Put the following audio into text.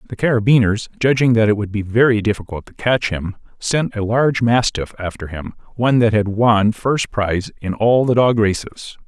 The carabiners, judging that it would be very difficult to catch him, sent a large mastiff after him, one that had won first prize in all the dog races.